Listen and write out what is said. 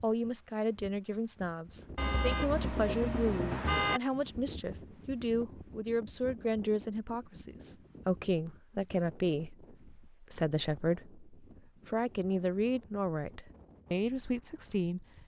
all you misguided dinner-giving snobs. Think how much pleasure you lose, and how much mischief you do with your absurd grandeurs and hypocrisies. O king, that cannot be, said the shepherd, for I can neither read nor write. The maid was sweet 16,